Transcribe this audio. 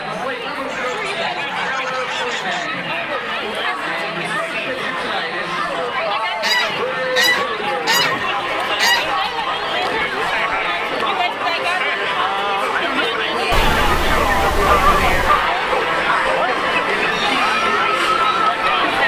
(no speech)